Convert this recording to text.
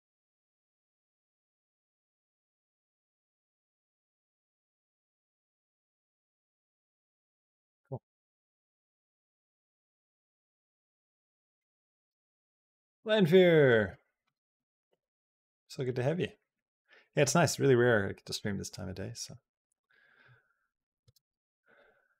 Cool. Lanfear! So good to have you. Yeah, it's nice. Really rare I get to stream this time of day, so